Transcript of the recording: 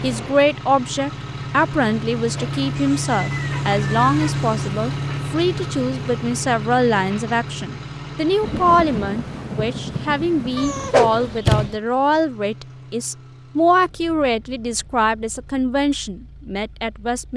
His great object apparently was to keep himself, as long as possible, free to choose between several lines of action. The new Parliament, which, having been called without the royal writ, is more accurately described as a convention, met at Westminster